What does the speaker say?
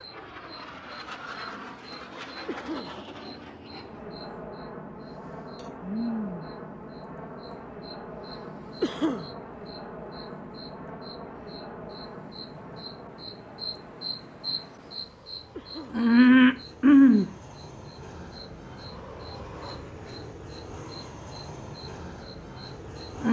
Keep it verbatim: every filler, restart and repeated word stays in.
(no speech)